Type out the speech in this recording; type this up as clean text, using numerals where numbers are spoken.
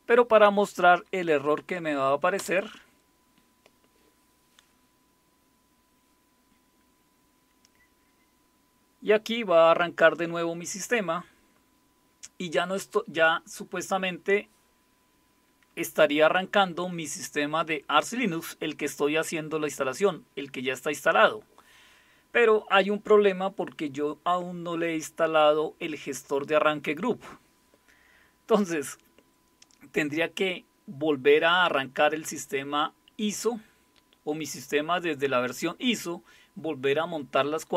Pero para mostrar el error que me va a aparecer, y aquí va a arrancar de nuevo mi sistema y ya supuestamente estaría arrancando mi sistema de Arch Linux, el que estoy haciendo la instalación, el que ya está instalado. Pero hay un problema porque yo aún no le he instalado el gestor de arranque group. Entonces tendría que volver a arrancar el sistema ISO o mi sistema desde la versión ISO, volver a montar las